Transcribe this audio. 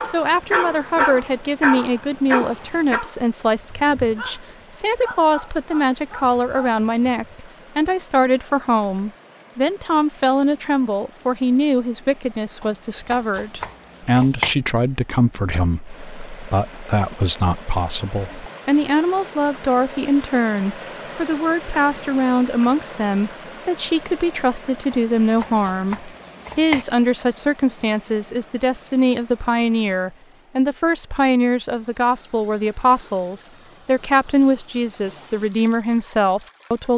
So after Mother Hubbard had given me a good meal of turnips and sliced cabbage, Santa Claus put the magic collar around my neck, and I started for home. Then Tom fell in a tremble, for he knew his wickedness was discovered. And she tried to comfort him, but that was not possible. And the animals loved Dorothy in turn, for the word passed around amongst them that she could be trusted to do them no harm. His, under such circumstances, is the destiny of the pioneer, and the first pioneers of the gospel were the apostles. Their captain was Jesus, the Redeemer himself.